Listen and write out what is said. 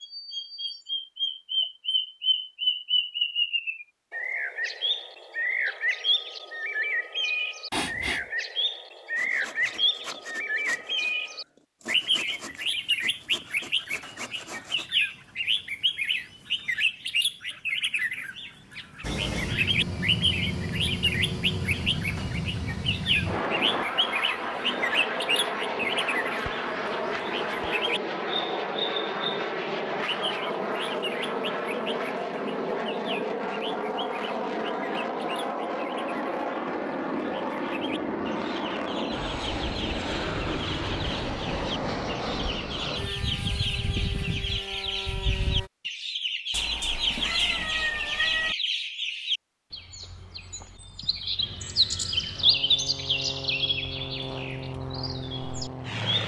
(no speech)